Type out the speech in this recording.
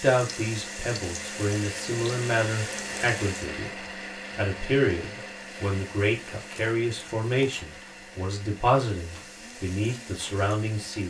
Out these pebbles were in a similar manner aggregated at a period when the great calcareous formation was depositing beneath the surrounding sea.